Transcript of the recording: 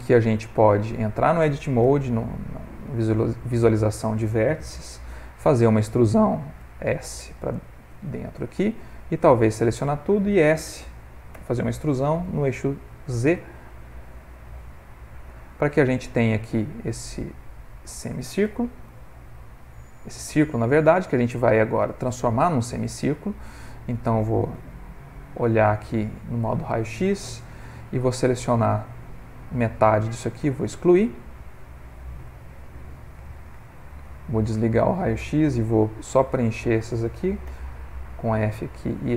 que a gente pode entrar no Edit Mode, na visualização de vértices, fazer uma extrusão S para dentro aqui, e talvez selecionar tudo, e S, fazer uma extrusão no eixo Z, para que a gente tenha aqui esse semicírculo, esse círculo, na verdade, que a gente vai agora transformar num semicírculo. Então eu vou olhar aqui no modo raio-x e vou selecionar metade disso aqui, vou excluir. Vou desligar o raio-x e vou só preencher essas aqui, com F aqui e